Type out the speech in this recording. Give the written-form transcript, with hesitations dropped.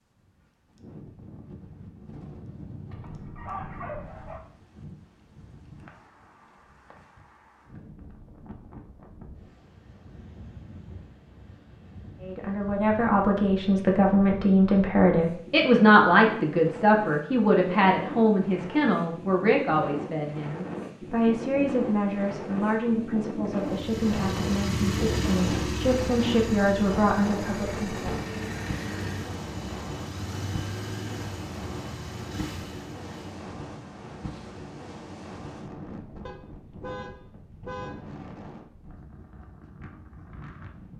Under whatever obligations the government deemed imperative. It was not like the good supper he would have had at home in his kennel, where Rick always fed him. By a series of measures, enlarging the principles of the Shipping Act of 1916, ships and shipyards were brought under public control.